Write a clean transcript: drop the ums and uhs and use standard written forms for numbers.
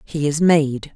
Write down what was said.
He is made.